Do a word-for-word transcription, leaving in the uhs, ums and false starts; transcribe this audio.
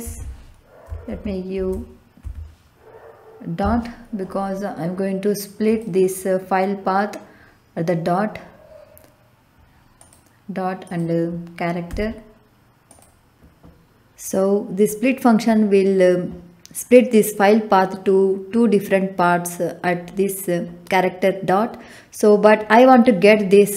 let me give dot because I'm going to split this uh, file path at the dot dot and uh, character. So the split function will uh, split this file path to two different parts uh, at this uh, character dot. So but I want to get this